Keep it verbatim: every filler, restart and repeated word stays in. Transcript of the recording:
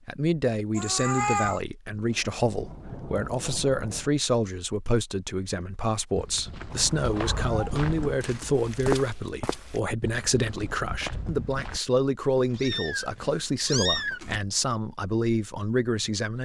At midday we descended the valley and reached a hovel, where an officer and three soldiers were posted to examine passports. The snow was coloured only where it had thawed very rapidly, or had been accidentally crushed. The black, slowly crawling beetles are closely similar, and some, I believe, on rigorous examination,